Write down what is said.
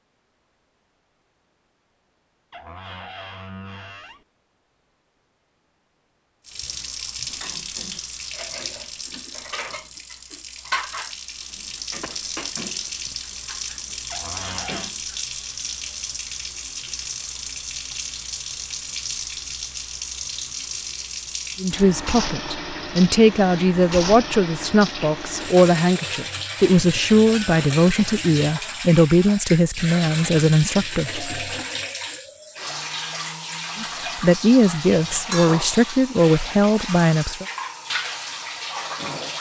Into his pocket and take out either the watch or the snuff box or the handkerchief. It was assured by devotion to Ea and obedience to his commands as an instructor that Ea's gifts were restricted or withheld by an obstruction.